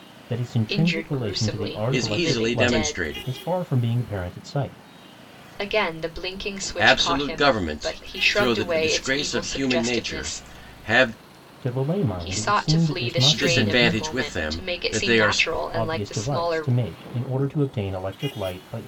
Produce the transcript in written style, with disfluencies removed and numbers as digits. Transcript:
that its intrinsic relation to the art is easily demonstrated. Is far from being apparent at sight. Again, the blinking switch absolute governments show that the disgrace of human nature have he sought to flee the strain of the moment with them, to make it seem natural and like the smaller to make in order to obtain electric light by